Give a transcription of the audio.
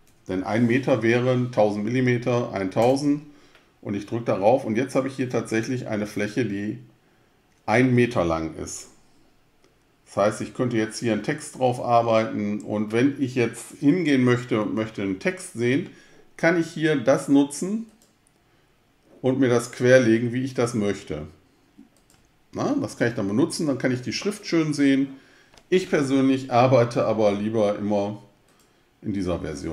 Denn 1 Meter wären 1000 mm, 1000 und ich drücke darauf und jetzt habe ich hier tatsächlich eine Fläche, die 1 Meter lang ist. Das heißt, ich könnte jetzt hier einen Text drauf arbeiten und wenn ich jetzt hingehen möchte und möchte einen Text sehen, kann ich hier das nutzen und mir das querlegen, wie ich das möchte. Na, das kann ich dann benutzen, dann kann ich die Schrift schön sehen. Ich persönlich arbeite aber lieber immer in dieser Version.